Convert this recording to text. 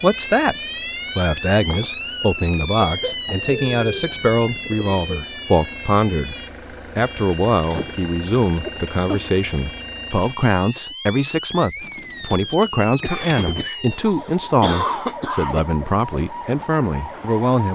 "What's that?" laughed Agnes, opening the box and taking out a 6-barreled revolver. Falk pondered. After a while, he resumed the conversation. 12 crowns every 6 months, 24 crowns per annum, in 2 installments, said Levin promptly and firmly. Overwhelmed him